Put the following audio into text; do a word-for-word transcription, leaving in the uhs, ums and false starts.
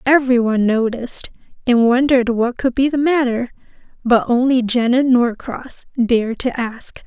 Everyone noticed and wondered what could be the matter, but only Janet Norcross dared to ask.